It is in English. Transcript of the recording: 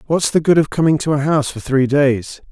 What's the good of coming to a house for 3 days?